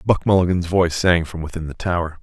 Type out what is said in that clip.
Buck Mulligan's voice sang from within the tower.